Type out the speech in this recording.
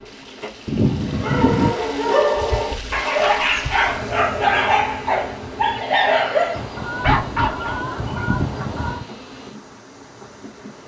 (no speech)